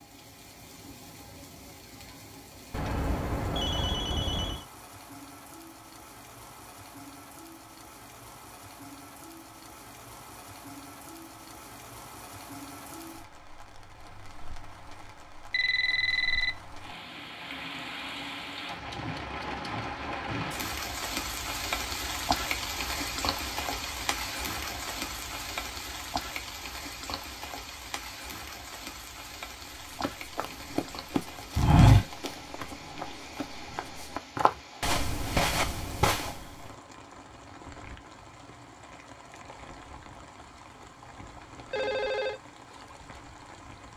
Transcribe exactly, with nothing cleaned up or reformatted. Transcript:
(no speech)